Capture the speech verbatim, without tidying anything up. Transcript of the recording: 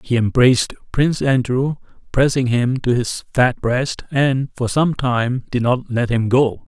He embraced Prince Andrew, pressing him to his fat breast, and for some time did not let him go.